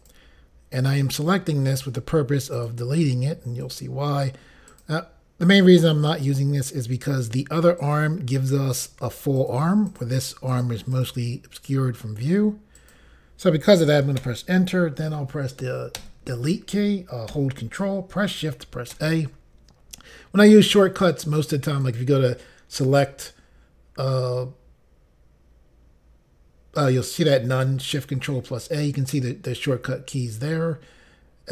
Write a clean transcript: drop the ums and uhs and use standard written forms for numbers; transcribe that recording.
And I am selecting this with the purpose of deleting it, and you'll see why. The main reason I'm not using this is because the other arm gives us a full arm, where this arm is mostly obscured from view. So because of that, I'm going to press Enter, then I'll press the Delete key, hold Control, press Shift, press A. When I use shortcuts, most of the time, like if you go to select, you'll see that None, Shift Control plus A. You can see the shortcut keys there.